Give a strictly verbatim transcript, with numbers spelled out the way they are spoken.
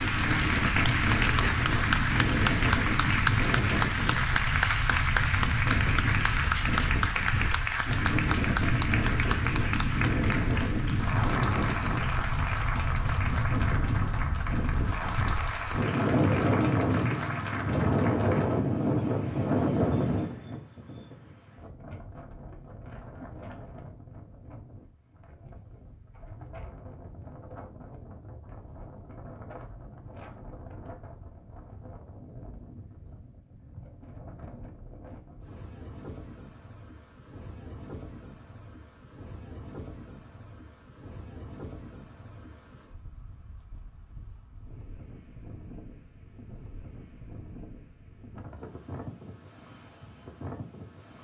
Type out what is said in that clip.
(no speech)